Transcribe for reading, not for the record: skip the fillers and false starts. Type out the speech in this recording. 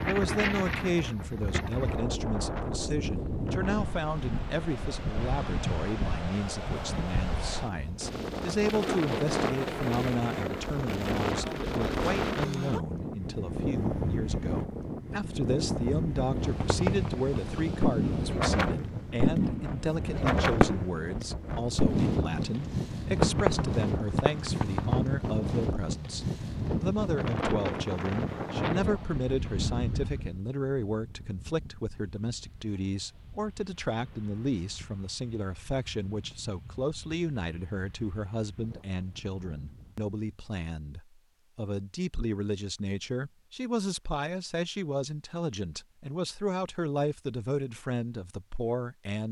There was then no occasion for those delicate instruments of precision which are now found in every physical laboratory by means of which the man of science is able to investigate phenomena and determine laws that were quite unknown until a few years ago. After this, the young doctor proceeded to where the 3 cardinals were seated, and, in delicately chosen words, also in Latin, expressed to them her thanks for the honor of their presence. The mother of 12 children, she never permitted her scientific and literary work to conflict with her domestic duties, or to detract in the least from the singular affection which so closely united her to her husband and children. Nobly planned. Of a deeply religious nature, she was as pious as she was intelligent, and was throughout her life the devoted friend of the poor and